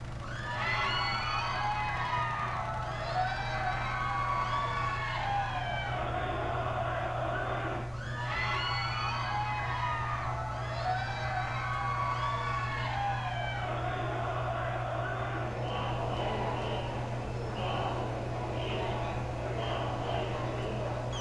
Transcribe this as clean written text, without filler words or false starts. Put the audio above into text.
(no speech)